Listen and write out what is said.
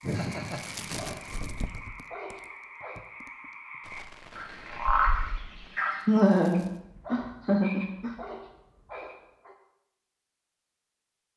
(no speech)